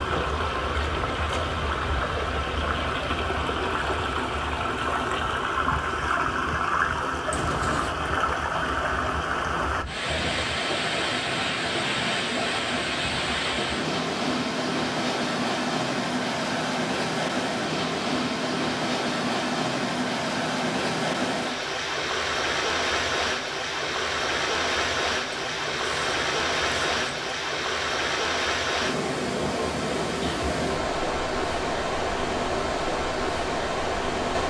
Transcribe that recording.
(no speech)